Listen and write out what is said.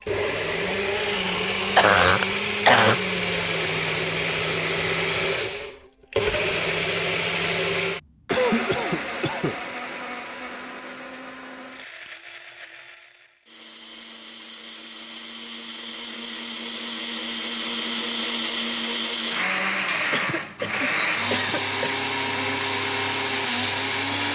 (no speech)